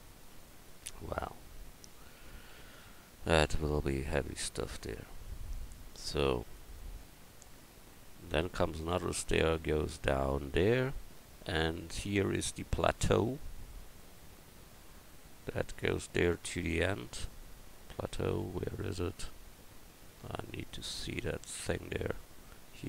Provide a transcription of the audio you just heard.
Wow. That will be heavy stuff there. So then comes another stair, goes down there, and here is the plateau that goes there to the end. Plateau, where is it? I need to see that thing there.